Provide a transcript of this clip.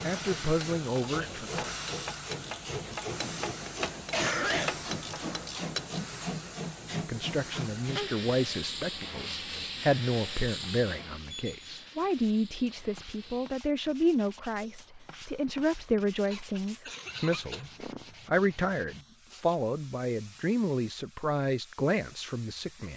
After puzzling over the construction of Mr. Weiss's spectacles had no apparent bearing on the case. Why do you teach this people that there shall be no Christ, to interrupt their rejoicings? Dismissal. I retired, followed by a dreamily surprised glance from the sick man.